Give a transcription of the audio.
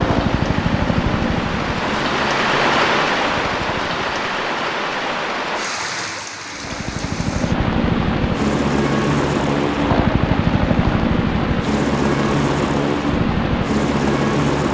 (no speech)